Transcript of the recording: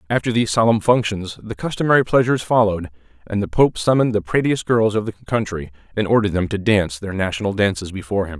After these solemn functions, the customary pleasures followed, and the Pope summoned the prettiest girls of the country and ordered them to dance their national dances before him.